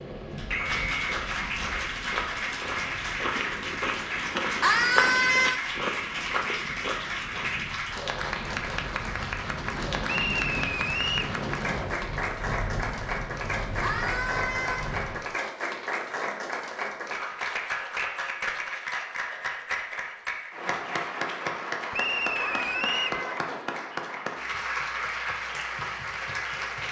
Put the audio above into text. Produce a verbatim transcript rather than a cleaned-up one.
(no speech)